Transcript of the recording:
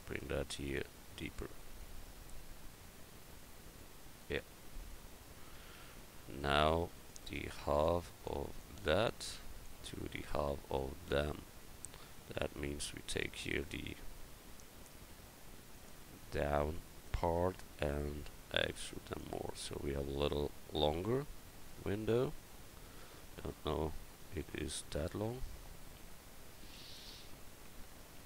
Bring that here deeper. Yeah. Now the half of that to the half of them. That means we take here the down part and extrude them more, so we have a little longer window. Don't know it is that long.